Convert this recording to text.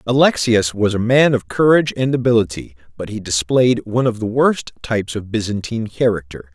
Alexius was a man of courage and ability, but he displayed one of the worst types of Byzantine character,